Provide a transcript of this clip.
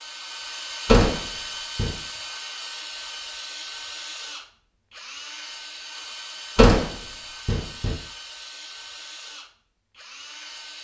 (no speech)